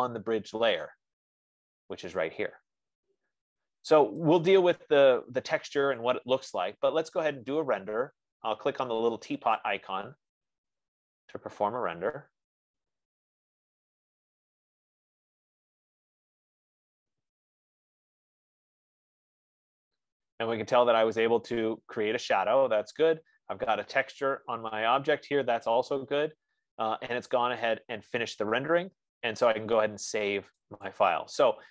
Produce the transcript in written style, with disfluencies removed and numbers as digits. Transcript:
on the bridge layer, which is right here. So we'll deal with the texture and what it looks like, but let's go ahead and do a render. I'll click on the little teapot icon to perform a render. And we can tell that I was able to create a shadow. That's good. I've got a texture on my object here. That's also good. And it's gone ahead and finished the rendering. And so I can go ahead and save my file. So